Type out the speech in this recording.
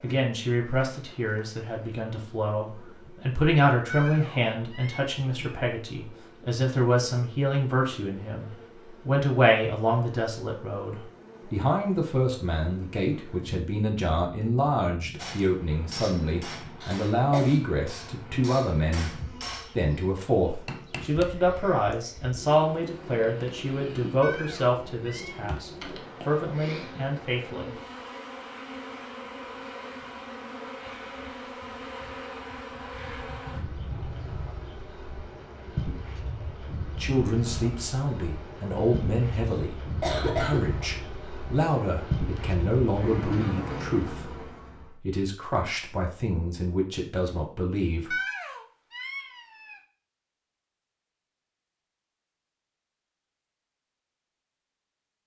Again she repressed the tears that had begun to flow, and putting out her trembling hand and touching Mr. Peggotty, as if there was some healing virtue in him, went away along the desolate road. Behind the first man, the gate, which had been ajar, enlarged the opening suddenly, and allowed egress to 2 other men, then to a 4th. She lifted up her eyes, and solemnly declared that she would devote herself to this task, fervently and faithfully. Children sleep soundly, and old men heavily. Courage! Louder, it can no longer breathe truth. It is crushed by things in which it does not believe.